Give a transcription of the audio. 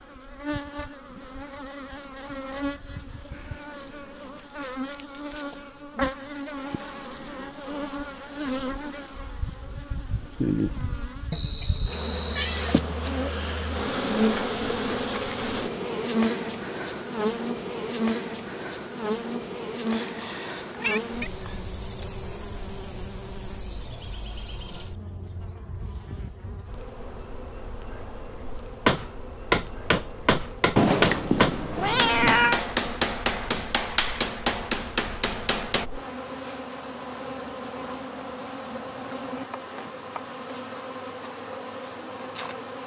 Mhm.